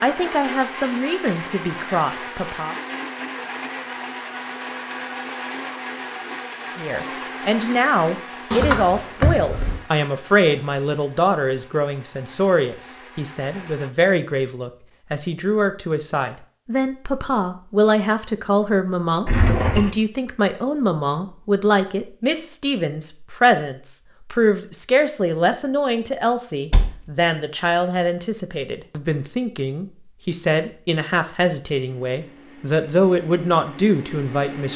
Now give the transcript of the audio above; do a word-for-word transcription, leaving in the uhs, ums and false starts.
I think I have some reason to be cross, Papa. Here. And now, it is all spoiled. I am afraid my little daughter is growing censorious, he said with a very grave look as he drew her to his side. Then, Papa, will I have to call her Maman? And do you think my own Maman would like it? Miss Stevens' presence proved scarcely less annoying to Elsie than the child had anticipated. I've been thinking, he said in a half-hesitating way, that though it would not do to invite Miss